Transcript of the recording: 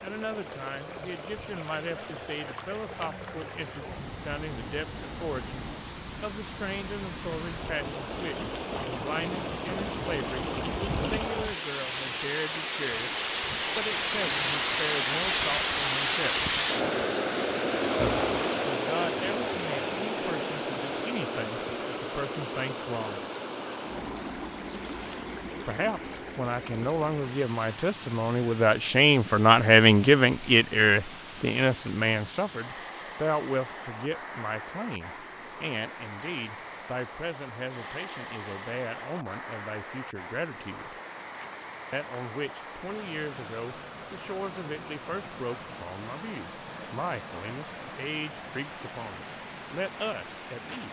At another time, the Egyptian might have conceived a philosophical interest concerning the depth and origin of the strange and absorbing passions which, in blindness and in slavery, this singular girl had dared to cherish, but at present he spared no thought for himself. Does God ever command any person to do anything that the person thinks wrong? Perhaps, when I can no longer give my testimony without shame for not having given it ere the innocent man suffered, thou wilt forget my claim. And, indeed, thy present hesitation is a bad omen of thy future gratitude. That on which 20 years ago the shores of Italy first broke upon my view. My holiness, age creeps upon us. Let us, at least,